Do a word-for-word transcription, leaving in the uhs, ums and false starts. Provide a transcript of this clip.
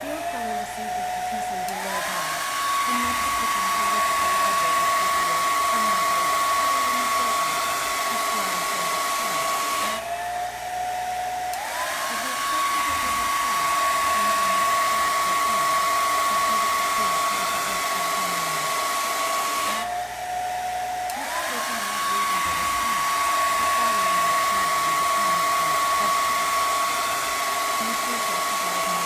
Thank you.